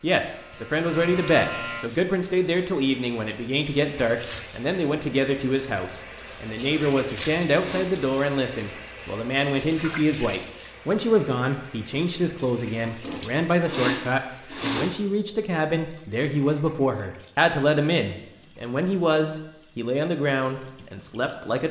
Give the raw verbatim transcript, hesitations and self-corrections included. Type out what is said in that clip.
Yes, the friend was ready to bet, so Gudbrand stayed there till evening when it began to get dark, and then they went together to his house. And the neighbor was to stand outside the door and listen, while the man went in to see his wife. When she was gone, he changed his clothes again, ran by the short-cut, and when she reached the cabin, there he was before her. Had to let him in, and when he was, he lay on the ground and slept like a